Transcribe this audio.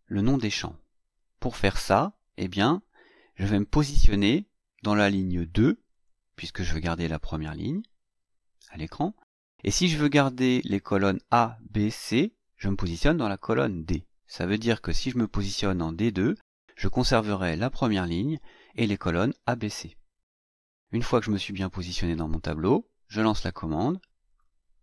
le nom des champs. Pour faire ça, eh bien, je vais me positionner dans la ligne 2, puisque je veux garder la première ligne à l'écran. Et si je veux garder les colonnes A, B, C, je me positionne dans la colonne D. Ça veut dire que si je me positionne en D2, je conserverai la première ligne et les colonnes A, B, C. Une fois que je me suis bien positionné dans mon tableau, je lance la commande